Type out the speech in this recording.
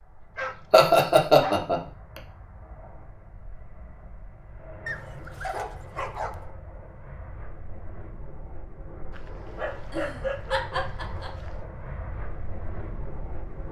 (no speech)